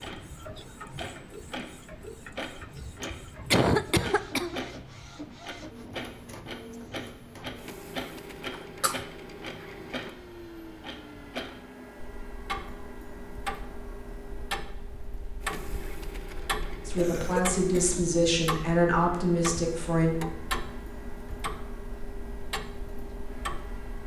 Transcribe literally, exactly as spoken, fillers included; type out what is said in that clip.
With a placid disposition and an optimistic frame.